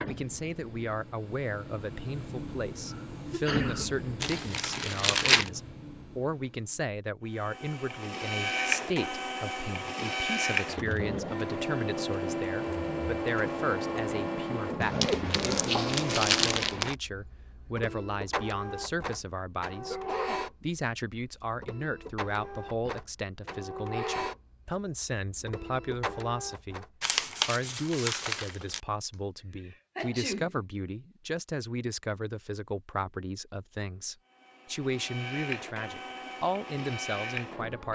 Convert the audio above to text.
we can say that we are aware of a painful place filling a certain bigness in our organism. Or we can say that we are inwardly in a state of pain. A piece of experience of a determinate sort is there, but there at first as a pure fact. If we mean by physical nature whatever lies beyond the surface of our bodies, these attributes are inert throughout the whole extent of physical nature. Common sense and popular philosophy are as dualistic as it is possible to be. We discover beauty just as we discover the physical properties of things. Situation really tragic, all in themselves and quite apart